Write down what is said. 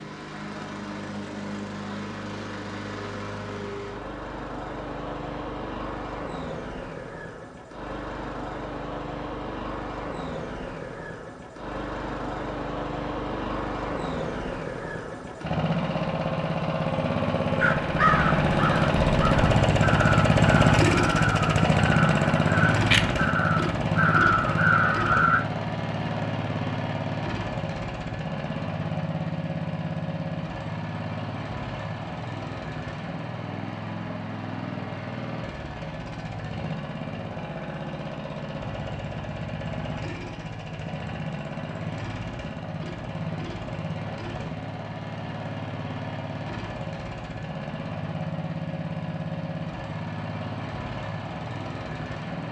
(no speech)